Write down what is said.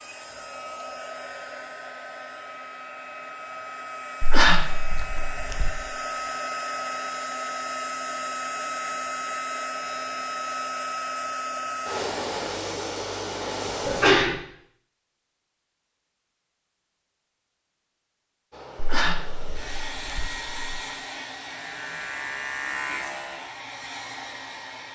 (no speech)